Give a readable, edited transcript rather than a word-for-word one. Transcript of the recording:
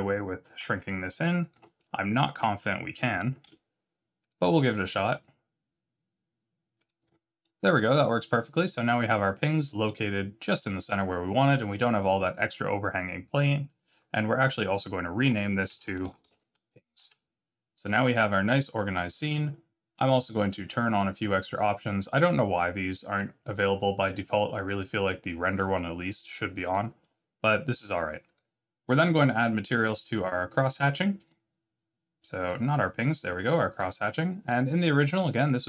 away with shrinking this in. I'm not confident we can, but we'll give it a shot. There we go, that works perfectly. So now we have our pings located just in the center where we wanted, and we don't have all that extra overhanging plane. And we're actually also going to rename this to pings. So now we have our nice organized scene. I'm also going to turn on a few extra options. I don't know why these aren't available by default. I really feel like the render one at least should be on, but this is all right. We're then going to add materials to our cross hatching. So not our pings, there we go, our cross hatching. And in the original, again, this